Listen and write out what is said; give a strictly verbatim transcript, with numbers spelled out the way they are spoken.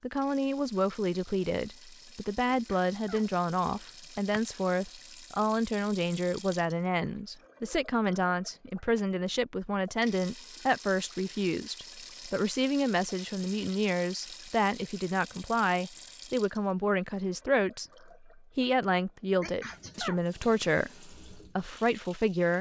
The colony was woefully depleted, but the bad blood had been drawn off, and thenceforth all internal danger was at an end. The sick commandant, imprisoned in the ship with one attendant, at first refused, but receiving a message from the mutineers that, if he did not comply, they would come on board and cut his throat, he at length yielded. Instrument of torture. A frightful figure,